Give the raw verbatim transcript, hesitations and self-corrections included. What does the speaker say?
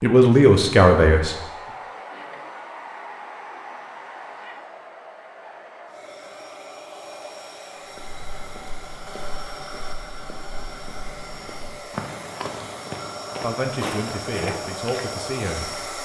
It was Leo Scarabaeus. I'll venture to interfere, it's awkward to see her.